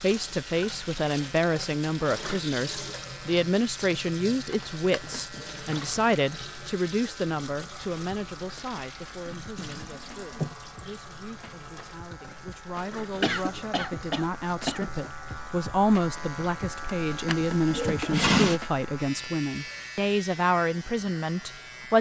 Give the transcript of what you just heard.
Face to face with an embarrassing number of prisoners, the administration used its wits and decided to reduce the number to a manageable size before imprisoning this group. This reek of brutality, which rivaled old Russia if it did not outstrip it, was almost the blackest page in the administration's cruel fight against women. Days of our imprisonment was